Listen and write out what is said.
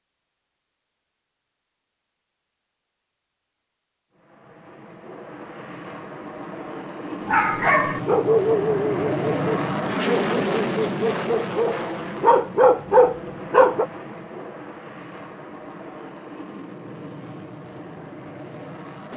(no speech)